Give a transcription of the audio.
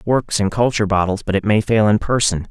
works in culture bottles, but it may fail in person.